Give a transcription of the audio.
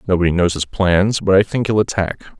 Nobody knows his plans, but I think he'll attack.